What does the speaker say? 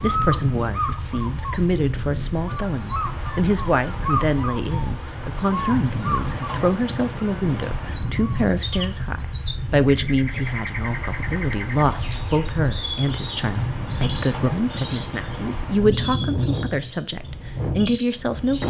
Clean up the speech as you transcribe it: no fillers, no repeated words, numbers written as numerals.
This person was, it seems, committed for a small felony, and his wife, who then lay in, upon hearing the news, had thrown herself from a window 2 pair of stairs high, by which means he had, in all probability, lost both her and his child. "My good woman," said Miss Matthews, "you would talk on some other subject, and give yourself no